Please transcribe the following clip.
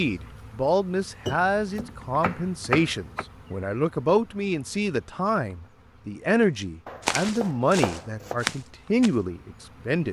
Baldness has its compensations. When I look about me and see the time, the energy, and the money that are continually expended